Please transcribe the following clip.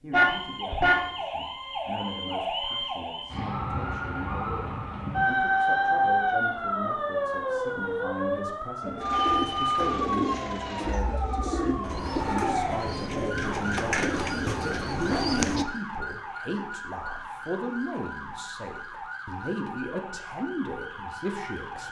He repeated the accusation, now in the most passionate salutation in the world, and took such other gentle methods of signifying his presence as persuaded him that he was reserved to sleep in spite of all his anxiety. People hate love for the name's sake. Lady attended as if she expected